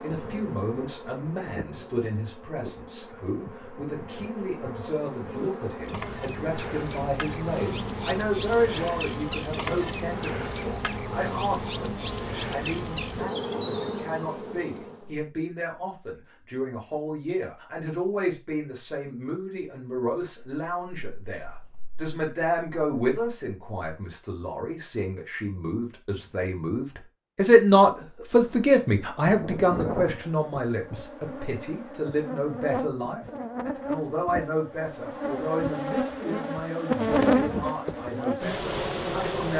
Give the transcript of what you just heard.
In a few moments a man stood in his presence, who, with a keenly observant look at him, addressed him by his name. "I know very well that you can have no tenderness for me. I asked for none, and even thank you, but it cannot be." He had been there often, during a whole year, and had always been the same moody and morose lounger there. "Does Madame go with us?" inquired Mr. Lorry, seeing that she moved as they moved. "Is it not forgive me, I have begun the question on my lips a pity to live no better life? And although I know better, although in the mystery of my own wounded heart I know better, I shall